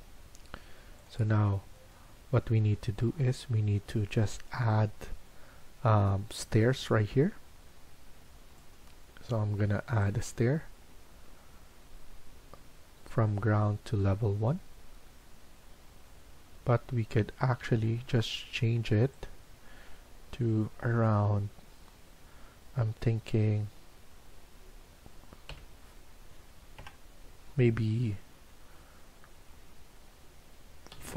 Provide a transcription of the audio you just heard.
So now what we need to do is we need to just add stairs right here. So I'm gonna add a stair from ground to level 1, but we could actually just change it to around, I'm thinking maybe